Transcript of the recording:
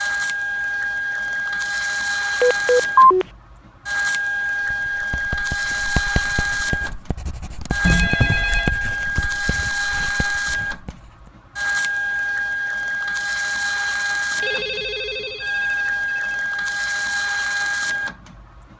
(no speech)